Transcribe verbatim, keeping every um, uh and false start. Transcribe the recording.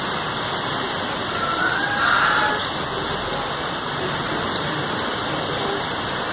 (no speech)